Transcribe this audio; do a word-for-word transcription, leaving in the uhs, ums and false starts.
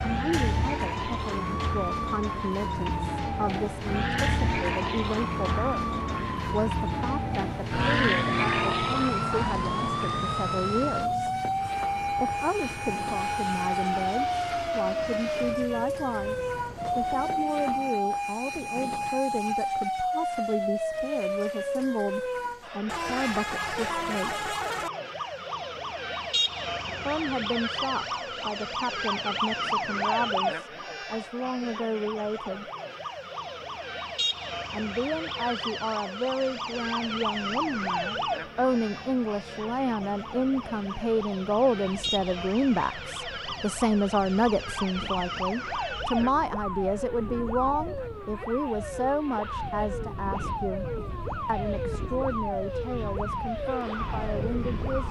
Among the other supernatural concomitants of this anticipated eventful birth was the fact that the period of the pregnancy had lasted for several years. If others could talk in wagon beds, why couldn't we do likewise? Without more ado, all the old clothing that could possibly be spared was assembled, and tar buckets were scraped. Fern had been shot by the captain of Mexican robbers, as long ago related. And being as you are a very grand young woman now, owning English land and income paid in gold instead of greenbacks, the same as our nugget seems likely, to my ideas it would be wrong if we was so much as to ask you. That an extraordinary tale was confirmed by a wounded prisoner.